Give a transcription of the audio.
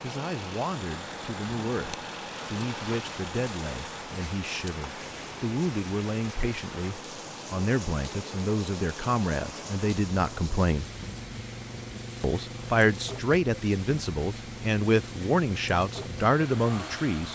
His eyes wandered to the new earth, beneath which the dead lay, and he shivered. The wounded were lying patiently on their blankets and those of their comrades, and they did not complain. Fired straight at the Invincibles, and with warning shouts darted among the trees